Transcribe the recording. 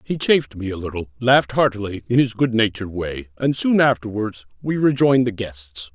He chaffed me a little, laughed heartily in his good-natured way, and soon afterwards we rejoined the guests.